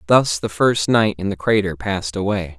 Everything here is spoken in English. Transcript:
Thus the first knight in the crater passed away.